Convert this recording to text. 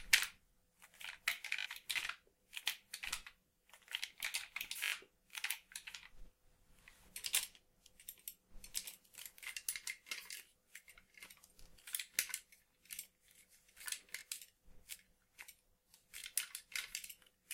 (no speech)